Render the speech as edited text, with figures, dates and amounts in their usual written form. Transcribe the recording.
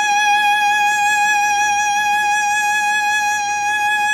(no speech)